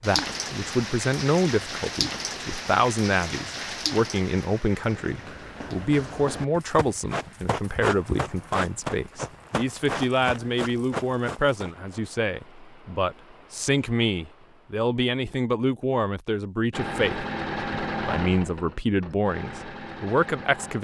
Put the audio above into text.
That, which would present no difficulty to 1,000 navvies working in open country, will be of course more troublesome in a comparatively confined space. These 50 lads may be lukewarm at present, as you say, but sink me, they'll be anything but lukewarm if there's a breach of faith. By means of repeated borings, the work of excavation